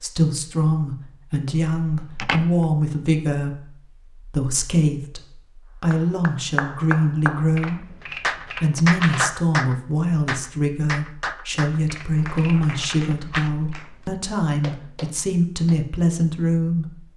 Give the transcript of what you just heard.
still strong and young and warm with vigour, though scathed I long shall greenly grow, and many a storm of wildest rigour shall yet break all my shivered bow. For a time it seemed to me a pleasant room,